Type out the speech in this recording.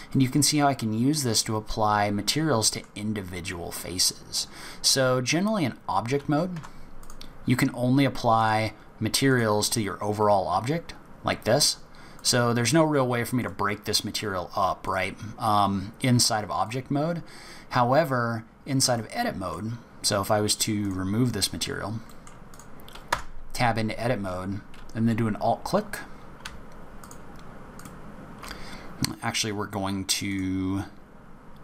And you can see how I can use this to apply materials to individual faces. So generally in object mode, you can only apply materials to your overall object like this. So there's no real way for me to break this material up, right, inside of object mode. However, inside of edit mode, so if I was to remove this material, tab into edit mode, and then do an alt click. Actually, we're going to